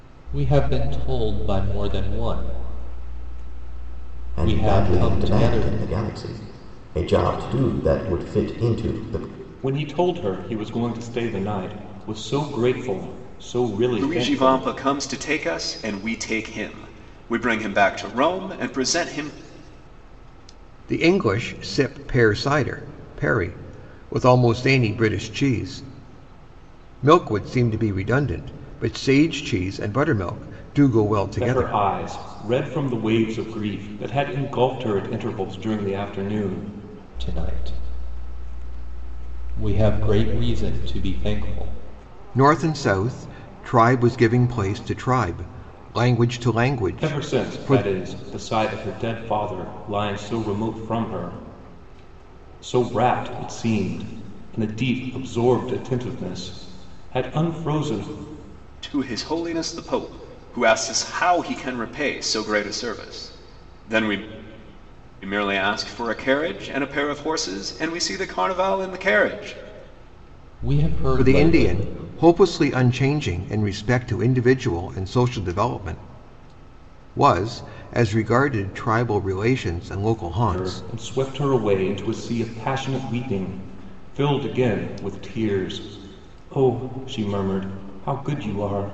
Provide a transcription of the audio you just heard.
We have been told by more than one. And we have come together in the galaxy. A job to do that would fit into the... When he told her he was going to stay the night, was so grateful, so really Luigi Vampa comes to take us, and we take him. We bring him back to Rome and present him... The English sip pear cider, perry, with almost any British cheese. Milk would seem to be redundant, but sage cheese and buttermilk do go well together. Her eyes, red from the waves of grief that had engulfed her at intervals during the afternoon. Tonight, we have great reason to be thankful. North and south, tribe was giving place to tribe, language to language. Ever since, that is, the sight of her dead father lying so remote from her, so wrapped, it seemed, in a deep, absorbed attentiveness, had unfrozen to His Holiness the Pope, who asks us how he can repay so great a service. Then we merely ask for a carriage and a pair of horses, and we see the Carnival in the carriage. We have heard for the Indian, hopelessly unchanging in respect to individual and social development, was, as regarded tribal relations and local haunts, and swept her away into a sea of passionate weeping, filled again with tears. "Oh," she murmured, "how good you are!